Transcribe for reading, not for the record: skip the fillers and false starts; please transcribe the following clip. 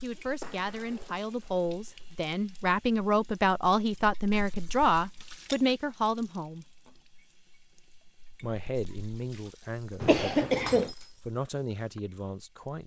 He would first gather and pile the poles, then, wrapping a rope about all he thought the mare could draw, would make her haul them home. My head in mingled anger and for not only had he advanced quite